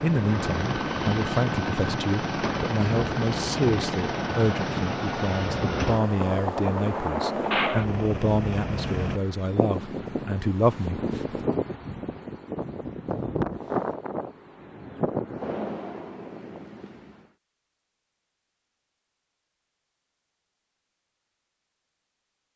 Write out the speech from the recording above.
In the meantime, I will frankly confess to you that my health most seriously and urgently requires the balmy air of dear Naples, and the more balmy atmosphere of those I love, and who love me.